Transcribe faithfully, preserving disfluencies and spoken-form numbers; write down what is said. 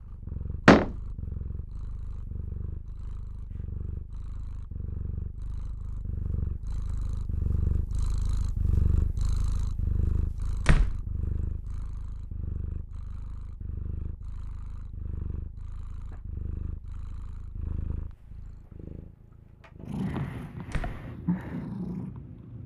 (no speech)